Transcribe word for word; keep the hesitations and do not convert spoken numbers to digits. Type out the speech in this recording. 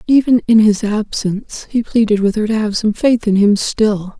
Even in his absence, he pleaded with her to have some faith in him still.